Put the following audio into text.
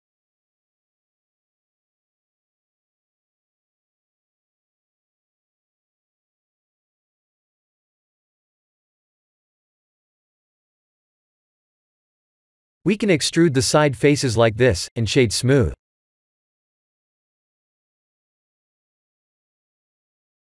We can extrude the side faces like this, and shade smooth.